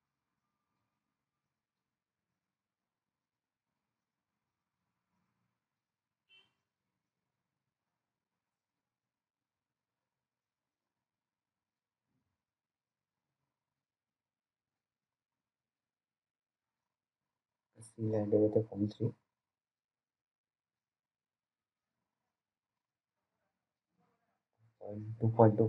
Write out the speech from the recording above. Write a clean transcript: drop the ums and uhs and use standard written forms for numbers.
He landed with a form 3. Point 2.2.